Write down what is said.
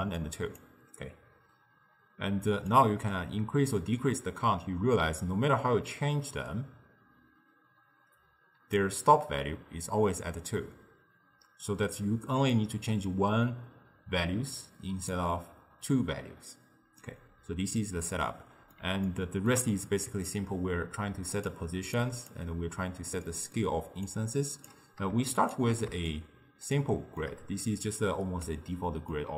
1 and 2. Okay, and now you can increase or decrease the count. You realize no matter how you change them, their stop value is always at 2. So that you only need to change 1 values instead of 2 values. Okay, so this is the setup. And the rest is basically simple. We're trying to set the positions and we're trying to set the scale of instances. We start with a simple grid. This is just almost a default grid